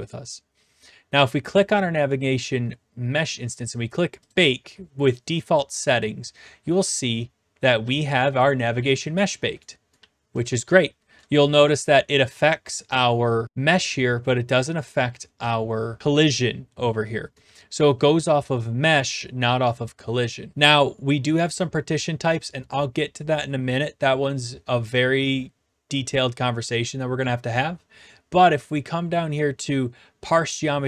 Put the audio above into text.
with us. Now, if we click on our navigation mesh instance and we click bake with default settings, you will see that we have our navigation mesh baked, which is great. You'll notice that it affects our mesh here, but it doesn't affect our collision over here. So it goes off of mesh, not off of collision. Now, we do have some partition types, and I'll get to that in a minute. That one's a very detailed conversation that we're going to have. But if we come down here to parse geometry